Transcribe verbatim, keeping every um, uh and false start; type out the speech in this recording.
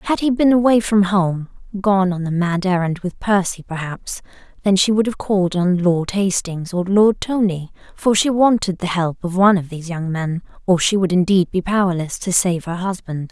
Had he been away from home, gone on the mad errand with Percy perhaps, then she would have called on Lord Hastings or Lord Tony, for she wanted the help of one of these young men, or she would indeed be powerless to save her husband.